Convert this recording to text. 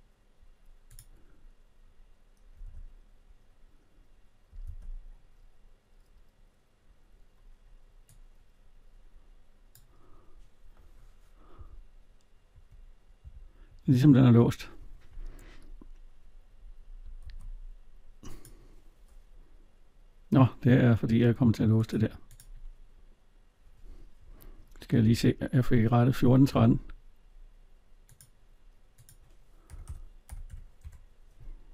Ligesom den er låst. Nå, det er fordi jeg er kommet til at låse det der. Skal jeg lige se, jeg fik rettet 1413.